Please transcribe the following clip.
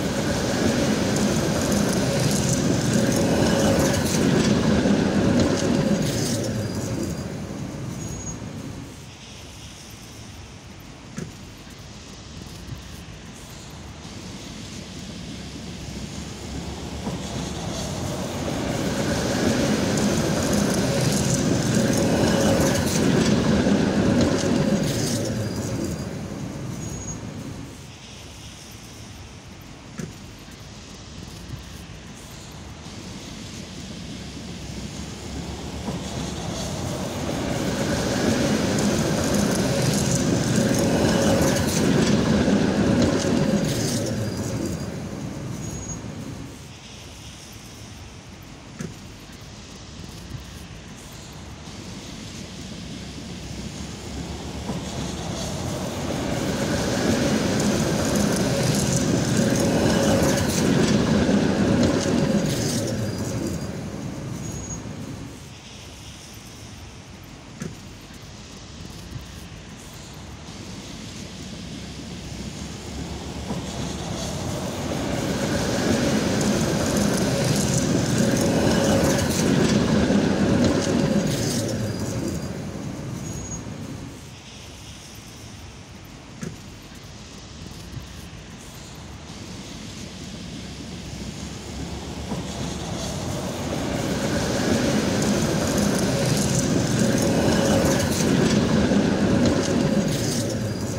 (no speech)